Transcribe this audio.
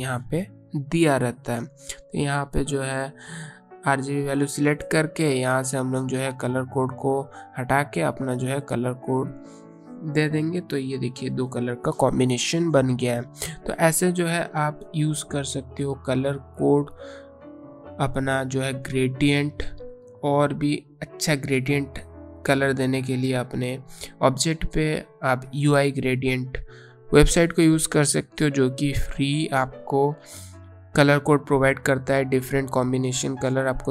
यहाँ पे दिया रहता है। तो यहाँ पे जो है RGB वैल्यू सिलेक्ट करके यहाँ से हम लोग जो है कलर कोड को हटा के अपना जो है कलर कोड दे देंगे। तो ये देखिए 2 कलर का कॉम्बिनेशन बन गया है। तो ऐसे जो है आप यूज़ कर सकते हो कलर कोड, अपना जो है ग्रेडियंट और भी अच्छा ग्रेडियंट कलर देने के लिए अपने ऑब्जेक्ट पे आप UI ग्रेडियंट वेबसाइट को यूज़ कर सकते हो, जो कि फ्री आपको कलर कोड प्रोवाइड करता है। डिफरेंट कॉम्बिनेशन कलर आपको